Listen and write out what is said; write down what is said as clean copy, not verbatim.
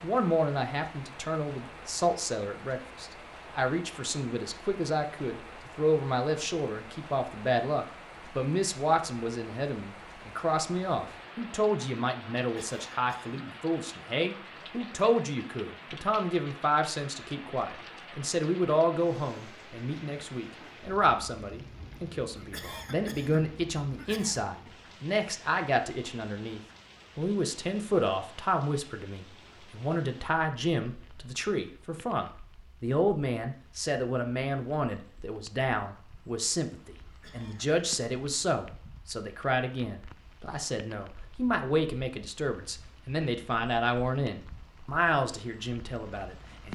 One morning I happened to turn over the salt cellar at breakfast. I reached for some of it as quick as I could to throw over my left shoulder and keep off the bad luck. But Miss Watson was ahead of me and crossed me off. Who told you might meddle with such highfalutin foolishness, hey? Who told you could? But Tom gave him 5 cents to keep quiet and said we would all go home and meet next week and rob somebody and kill some people. Then it begun to itch on the inside. Next, I got to itching underneath. When we was 10 foot off, Tom whispered to me and wanted to tie Jim to the tree for fun. The old man said that what a man wanted that was down was sympathy, and the judge said it was so they cried again. But I said no, he might wake and make a disturbance, and then they'd find out I weren't in. Miles to hear Jim tell about it, and